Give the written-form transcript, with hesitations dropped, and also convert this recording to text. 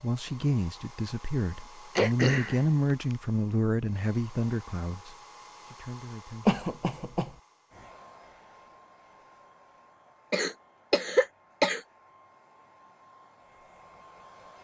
While she gazed, it disappeared, and then again emerging from the lurid and heavy thunderclouds, she turned her attention.